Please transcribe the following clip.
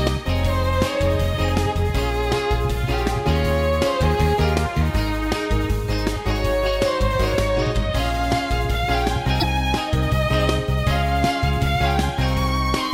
(no speech)